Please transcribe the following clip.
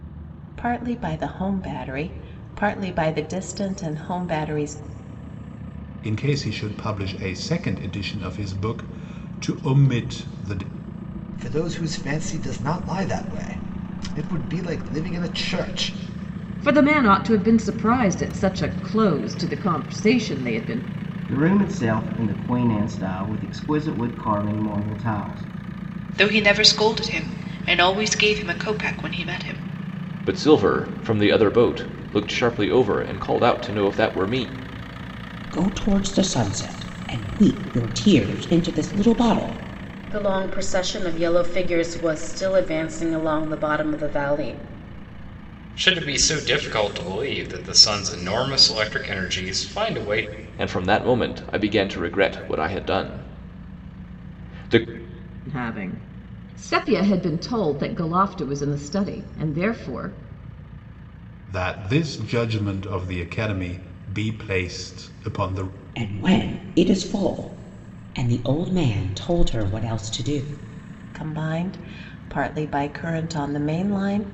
partly by the home battery, partly by the distant and home batteries. In case he should publish a second edition of his book, to omit the... For those whose fancy does not lie that way, it would be like living in a church. For the man ought to have been surprised at such a close to the conversation they had been. The room itself in the Queen Anne style, with exquisite wood carving marble tiles. Though he never scolded him, and always gave him a kopeck when he met him. But Silver, from the other boat, looked sharply over and called out to know if that were me. Go towards the sunset, and weep your tears into this little bottle. The long procession of yellow figures was still advancing along the bottom of the valley. Should it be so difficult to believe that the sun's enormous electric energies find a way? And from that moment, I began to regret what I had done. Sepia had been told that Galofta was in the study, and therefore... that this judgment of the Academy be placed upon the... And when it is full, and the old man told her what else to do. Combined, partly by current on the main line,